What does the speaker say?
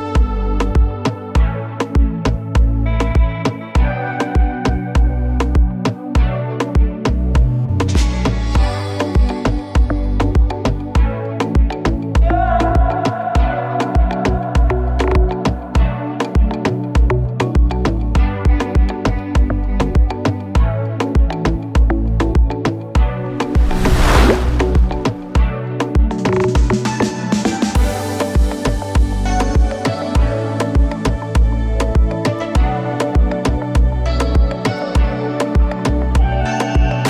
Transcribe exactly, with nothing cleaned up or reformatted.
(no speech)